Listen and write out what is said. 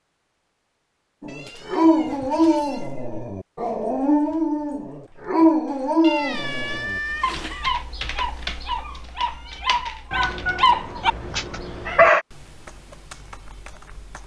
(no speech)